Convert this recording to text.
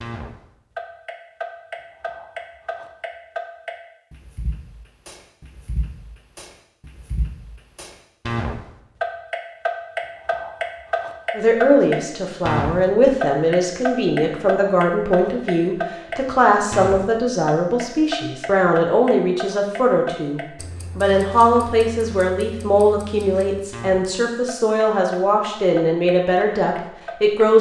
are the earliest to flower, and with them it is convenient from the garden point of view to class some of the desirable species. Brown, it only reaches a foot or two, but in hollow places where leaf mold accumulates and surface soil has washed in and made a better depth, it grows